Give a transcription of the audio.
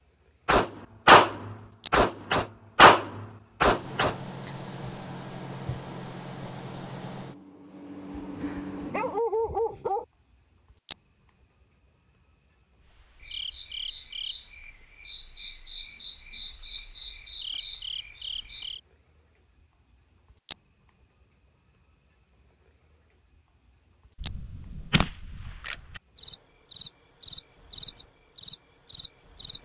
(no speech)